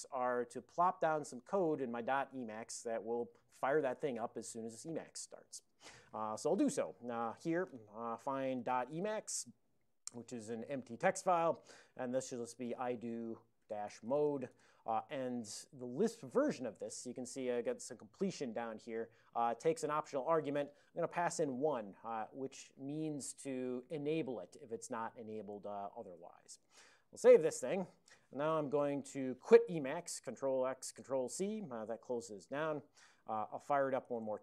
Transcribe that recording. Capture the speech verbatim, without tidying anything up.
are to plop down some code in my .emacs that will fire that thing up as soon as this Emacs starts. Uh, so I'll do so. Uh, here, uh, find .emacs, which is an empty text file, and this should just be ido dash mode, uh, and the Lisp version of this, you can see I got some completion down here, uh, takes an optional argument. I'm going to pass in one, uh, which means to enable it if it's not enabled uh, otherwise. We'll save this thing. Now I'm going to quit Emacs, Control X, Control C, uh, that closes down. Uh, I'll fire it up one more